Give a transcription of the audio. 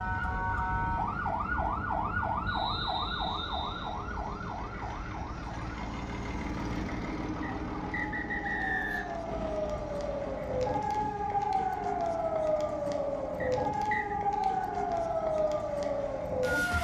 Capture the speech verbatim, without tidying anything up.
(no speech)